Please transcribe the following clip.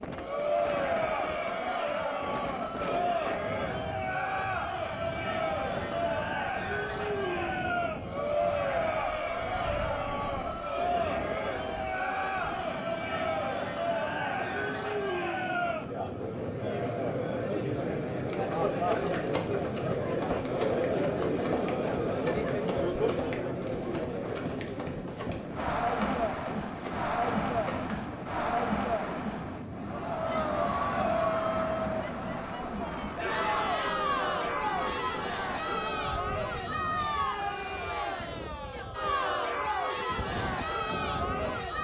(no speech)